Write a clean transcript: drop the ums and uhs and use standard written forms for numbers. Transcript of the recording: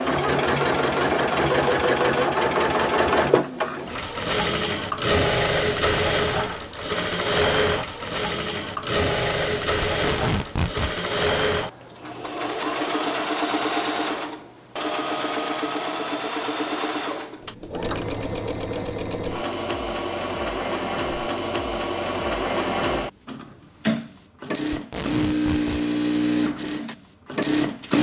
(no speech)